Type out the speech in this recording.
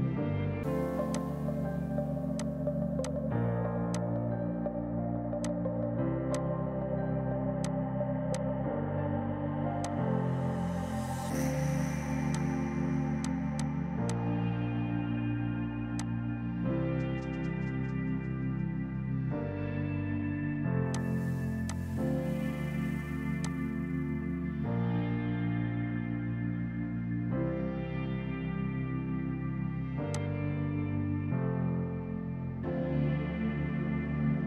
(no speech)